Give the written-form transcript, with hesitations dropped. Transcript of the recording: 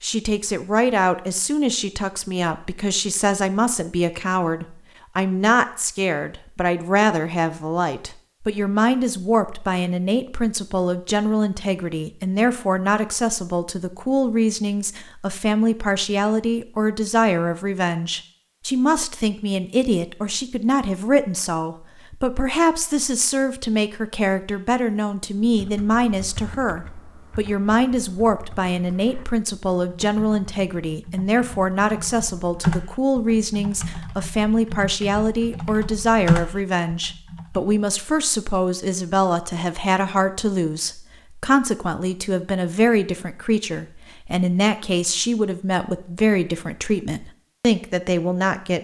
She takes it right out as soon as she tucks me up because she says I mustn't be a coward. I'm not scared, but I'd rather have the light. But your mind is warped by an innate principle of general integrity and therefore not accessible to the cool reasonings of family partiality or a desire of revenge. She must think me an idiot or she could not have written so, but perhaps this has served to make her character better known to me than mine is to her. But your mind is warped by an innate principle of general integrity and therefore not accessible to the cool reasonings of family partiality or a desire of revenge. But we must first suppose Isabella to have had a heart to lose, consequently to have been a very different creature, and in that case she would have met with very different treatment. Think that they will not get